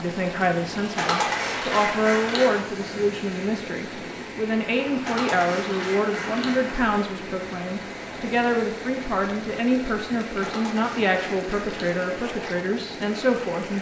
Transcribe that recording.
They think highly sensible to offer a reward for the solution of the mystery. Within 8 and 40 hours a reward of £100 was proclaimed, together with a free pardon to any person or persons not the actual perpetrator or perpetrators, and so forth,